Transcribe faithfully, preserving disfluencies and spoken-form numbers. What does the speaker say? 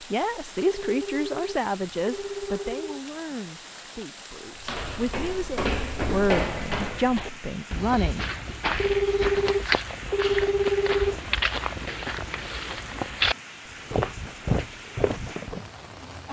Yes, these creatures are savages, but they will learn, these brutes, with music, whirling, jumping, running.